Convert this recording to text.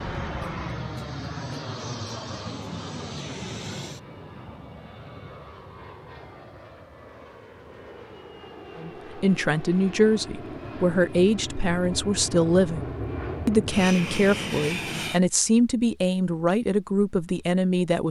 In Trenton, New Jersey, where her aged parents were still living. The cannon carefully, and it seemed to be aimed right at a group of the enemy that was